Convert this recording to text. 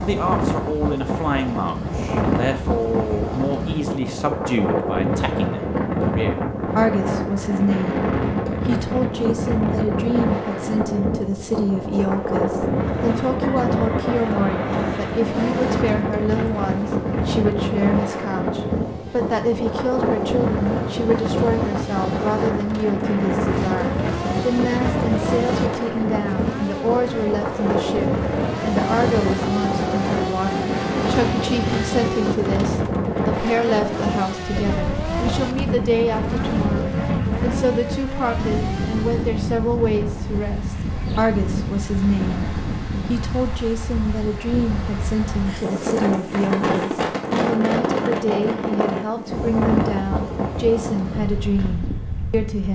The arts are all in a flying march, therefore more easily subdued by attacking them in the rear. Argus was his name. He told Jason that a dream had sent him to the city of Iolcus. Then Tokiwa told Kiyomori that if he would spare her little ones, she would share his couch, but that if he killed her children, she would destroy herself rather than yield to his desire. The mast and sails were taken down, and the oars were left in the ship, and the Argo was launched into the water. Chokichi consenting to this, the pair left the house together. We shall meet the day after tomorrow. And so the two parted and went their several ways to rest. Argus was his name. He told Jason that a dream had sent him to the city of Iolcus. The night of the day he had helped to bring them down, Jason had a dream. Dear to him.